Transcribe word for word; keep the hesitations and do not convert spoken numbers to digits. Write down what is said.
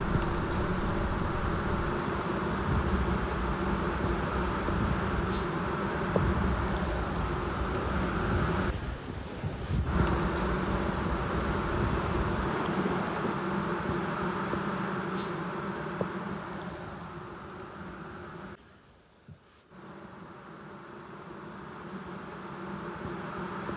(no speech)